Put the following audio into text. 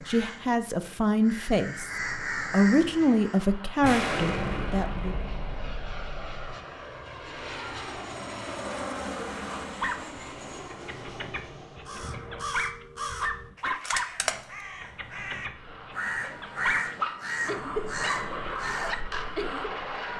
She has a fine face, originally of a character that would...